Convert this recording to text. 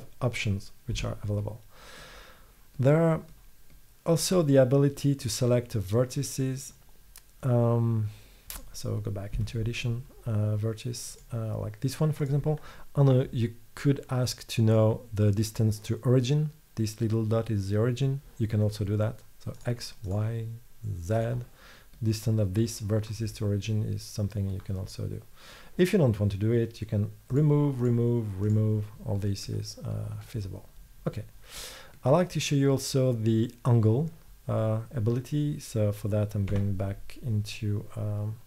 options which are available. There are also the ability to select vertices. So go back into edition, vertex, like this one, for example. You could ask to know the distance to origin. This little dot is the origin. You can also do that. So X, Y, Z. Distance of these vertices to origin is something you can also do. If you don't want to do it, you can remove. All this is feasible. Okay. I like to show you also the angle ability. So for that, I'm going back into